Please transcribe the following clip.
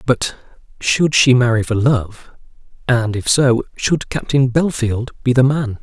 But should she marry for love? And if so, should Captain Belfield be the man?